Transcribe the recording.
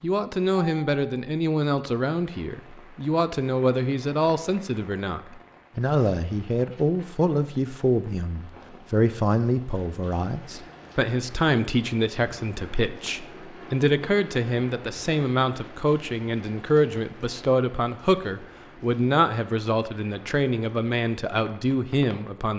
You ought to know him better than anyone else around here. You ought to know whether he's at all sensitive or not. And Allah, he had all full of euphorbium, very finely pulverized. Spent his time teaching the Texan to pitch, and it occurred to him that the same amount of coaching and encouragement bestowed upon Hooker would not have resulted in the training of a man to outdo him upon